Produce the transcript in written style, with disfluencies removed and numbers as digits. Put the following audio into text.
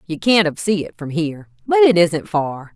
You can't see it from here, but it isn't far.